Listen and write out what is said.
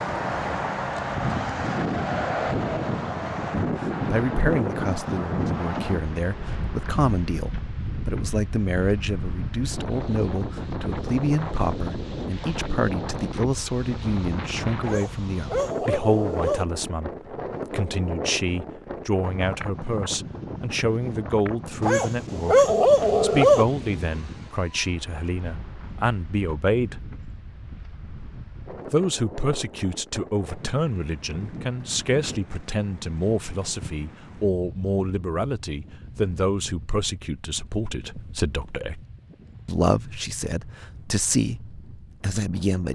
By repairing the costly work here and there with common deal, but it was like the marriage of a reduced old noble to a plebeian pauper, and each party to the ill-assorted union shrunk away from the other. Behold my talisman, continued she, drawing out her purse, and showing the gold through the network. Speak boldly then, cried she to Helena, and be obeyed. Those who persecute to overturn religion can scarcely pretend to more philosophy or more liberality than those who persecute to support it, said Dr. Eck. Love, she said, to see, as I began by